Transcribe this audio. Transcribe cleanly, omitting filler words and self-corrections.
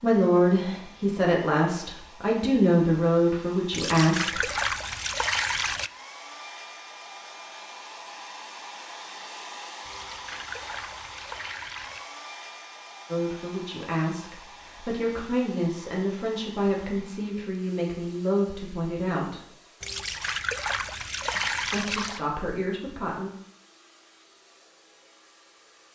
"My lord," he said at last, "I do know the road for which you ask." "But your kindness and the friendship I have conceived for you make me loath to point it out." "To stop her ears with cotton."